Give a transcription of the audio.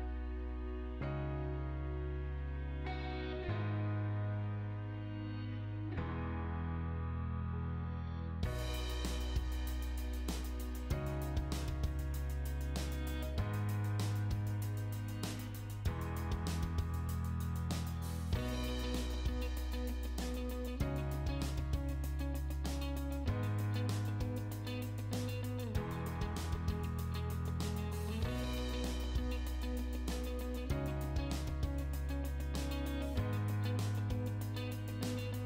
(no speech)